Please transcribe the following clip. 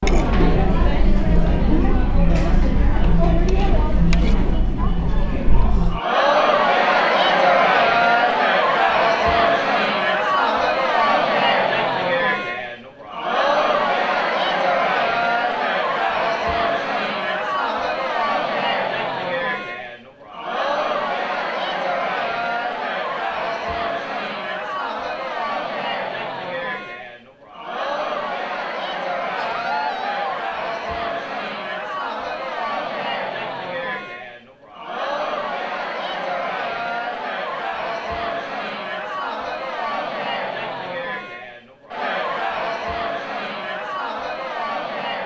(no speech)